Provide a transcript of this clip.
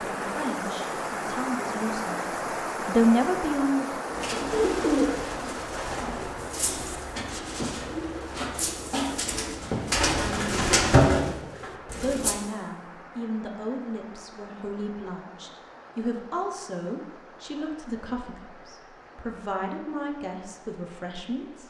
They'll never be on. Though by now, even the old lips were wholly blanched. You have also, she looked to the coffee cups, provided my guests with refreshments